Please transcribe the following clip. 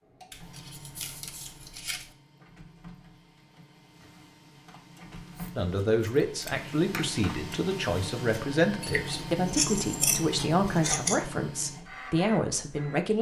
Under those writs actually proceeded to the choice of representatives. Of antiquity to which the archives have reference, the hours have been regularly